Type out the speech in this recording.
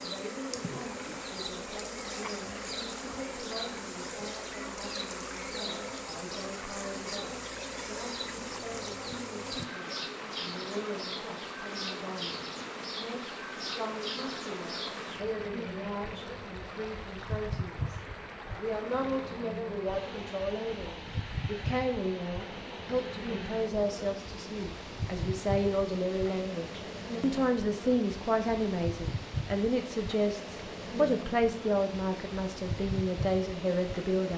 We are not altogether without control either. We can, help to compose ourselves to sleep, as we say in ordinary language. Sometimes the scene is quite animated, and then it suggests what a place the old market must have been in the days of Herod the Builder.